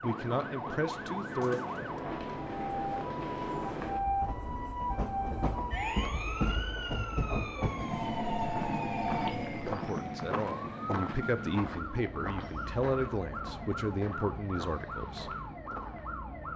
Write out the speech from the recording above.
We cannot impress too thoroughly. Importance at all. When you pick up the evening paper, you can tell at a glance which are the important news articles.